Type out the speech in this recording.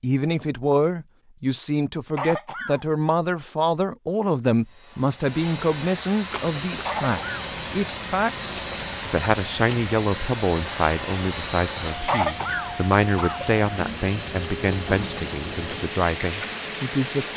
Even if it were, you seem to forget that her mother, father, all of them must have been cognizant of these facts. If facts that had a shiny yellow pebble inside only the size of a pea, the miner would stay on that bank and begin bench diggings into the dry bank. It is a